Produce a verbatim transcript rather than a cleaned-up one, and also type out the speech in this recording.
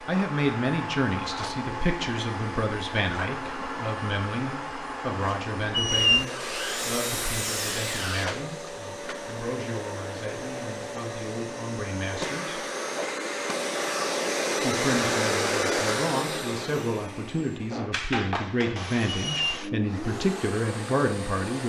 I have made many journeys to see the pictures of the brothers Van Eyck, of Memling, of Roger van der Weyden, of the painter of the Dead Mary, of Ambrosio Lorenzetti, and of the old ombre masters. In furnishing Provence with several opportunities of appearing to great advantage, and in particular at a garden party